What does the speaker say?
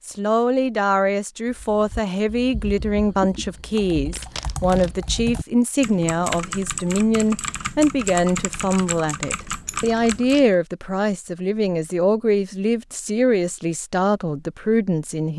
Slowly Darius drew forth a heavy, glittering bunch of keys, one of the chief insignia of his dominion, and began to fumble at it. The idea of the price of living as the Orgreaves lived seriously startled the prudence in